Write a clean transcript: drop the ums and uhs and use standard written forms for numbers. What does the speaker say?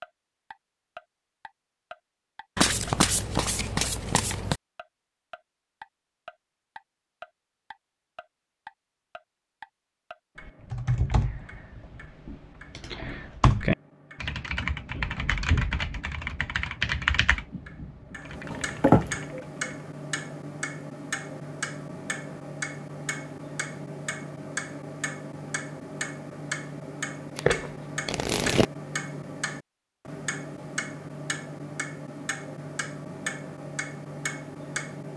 (no speech)